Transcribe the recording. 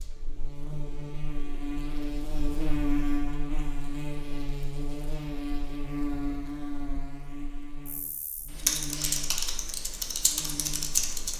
(no speech)